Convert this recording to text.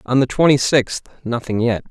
On the 26th, nothing yet.